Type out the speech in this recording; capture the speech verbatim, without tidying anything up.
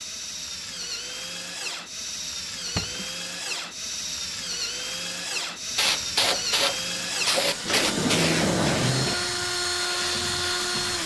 (no speech)